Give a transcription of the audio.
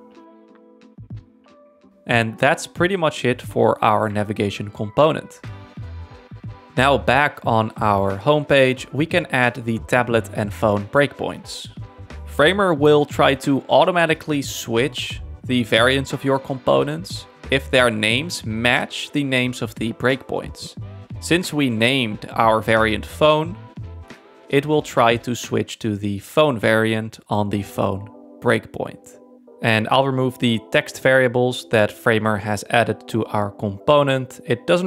And that's pretty much it for our navigation component. Now back on our homepage, we can add the tablet and phone breakpoints. Framer will try to automatically switch the variants of your components if their names match the names of the breakpoints. Since we named our variant phone, it will try to switch to the phone variant on the phone breakpoint. And I'll remove the text variables that Framer has added to our component. It doesn't